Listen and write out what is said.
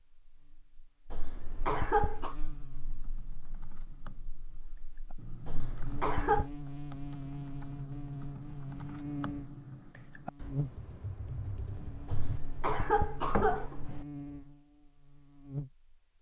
(no speech)